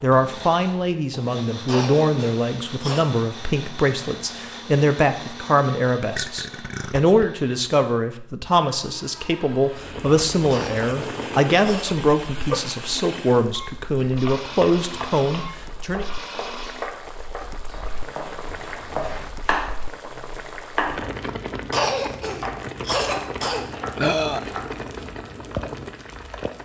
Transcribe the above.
There are fine ladies among them who adorn their legs with a number of pink bracelets, and their back with carmine arabesques. In order to discover if the Thomisus is capable of a similar error, I gathered some broken pieces of silkworm's cocoon into a closed cone, turning...